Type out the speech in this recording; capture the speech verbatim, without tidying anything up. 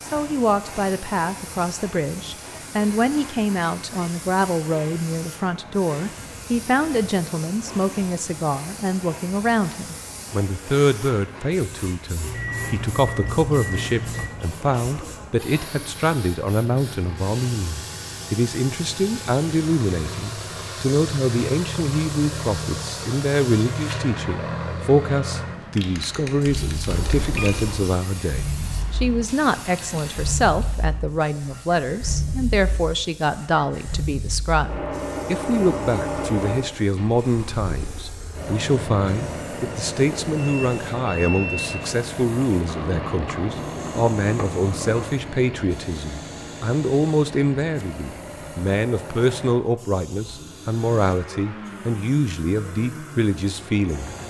So he walked by the path across the bridge, and when he came out on the gravel road near the front door, he found a gentleman smoking a cigar and looking around him. When the third bird failed to return, he took off the cover of the ship and found that it had stranded on a mountain of Armenia. It is interesting and illuminating to note how the ancient Hebrew prophets, in their religious teaching, forecast the discoveries and scientific methods of our day. She was not excellent herself at the writing of letters, and therefore she got Dolly to be the scribe. If we look back through the history of modern times, we shall find that the statesmen who rank high among the successful rulers of their countries are men of unselfish patriotism, and almost invariably men of personal uprightness and morality, and usually of deep religious feeling.